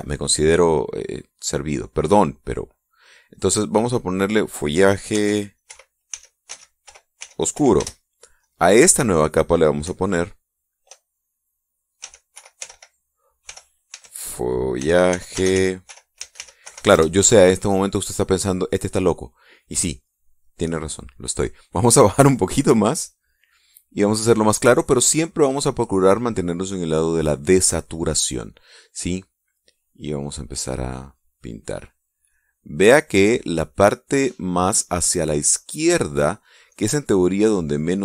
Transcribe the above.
me considero servido. Perdón, pero... Entonces vamos a ponerle follaje oscuro. A esta nueva capa le vamos a poner follaje... Claro, yo sé, a este momento usted está pensando, este está loco. Y sí, tiene razón, lo estoy. Vamos a bajar un poquito más y vamos a hacerlo más claro, pero siempre vamos a procurar mantenernos en el lado de la desaturación, ¿sí? Y vamos a empezar a pintar. Vea que la parte más hacia la izquierda, que es en teoría donde menos